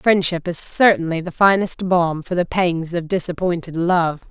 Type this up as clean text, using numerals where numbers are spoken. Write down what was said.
Friendship is certainly the finest balm for the pangs of disappointed love.